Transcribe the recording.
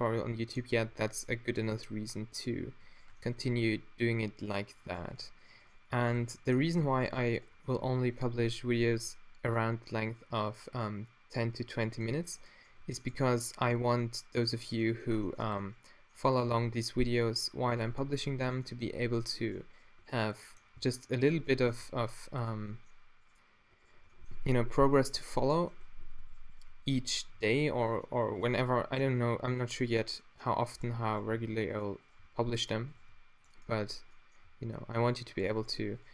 tutorial on YouTube yet, that's a good enough reason to continue doing it like that. And the reason why I will only publish videos around the length of 10 to 20 minutes is because I want those of you who follow along these videos while I'm publishing them to be able to have just a little bit of progress to follow each day or whenever. I don't know, I'm not sure yet how regularly I'll publish them, but I want you to be able to